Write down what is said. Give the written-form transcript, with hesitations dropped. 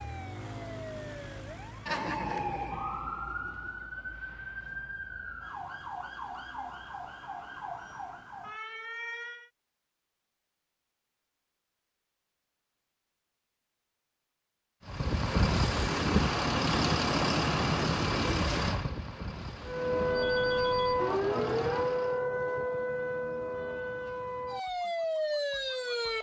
(no speech)